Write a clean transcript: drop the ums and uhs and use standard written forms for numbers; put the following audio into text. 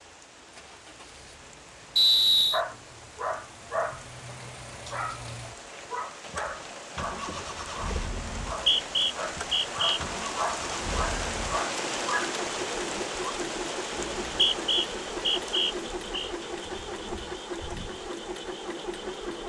(no speech)